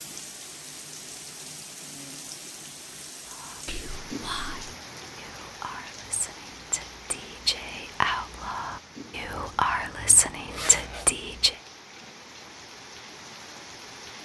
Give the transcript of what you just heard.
You are listening to DJ